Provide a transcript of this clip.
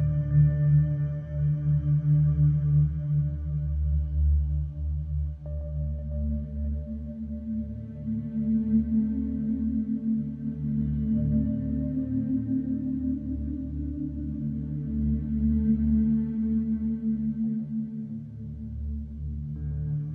(no speech)